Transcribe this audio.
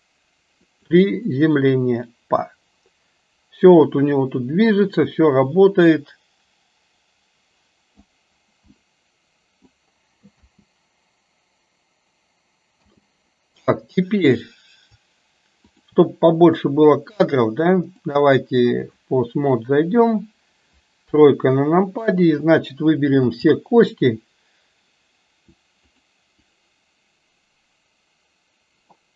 приземление пар. Все вот у него тут движется, все работает. Так, теперь, чтобы побольше было кадров, да, давайте в Force Mode зайдем. Тройка на нампаде, и значит выберем все кости.